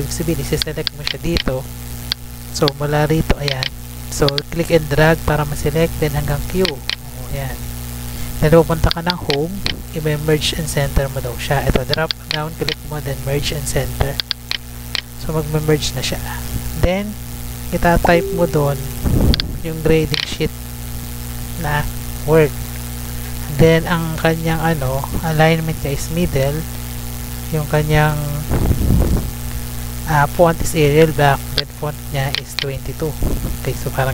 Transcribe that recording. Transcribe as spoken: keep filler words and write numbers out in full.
ibig sabihin isi-select mo siya dito. So mula rito, ayan, so click and drag para ma-select, then hanggang Q. O, ayan, then pupunta ka ng home, i-merge and center mo daw siya. Ito, drop down, click mo, then merge and center. So mag-merge na siya. Then ita-type mo doon yung grading sheet na Word. Then ang kanyang ano, alignment niya is middle. Yung kanyang uh, font is Arial Black. Then font niya is twenty-two. Okay, so parang